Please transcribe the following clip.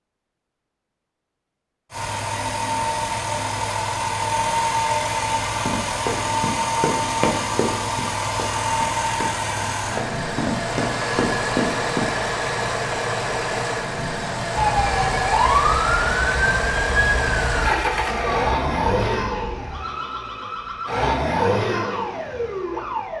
(no speech)